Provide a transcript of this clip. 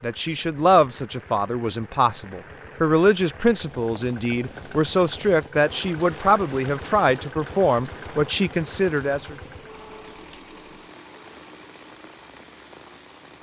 That she should love such a father was impossible. Her religious principles, indeed, were so strict that she would probably have tried to perform what she considered as her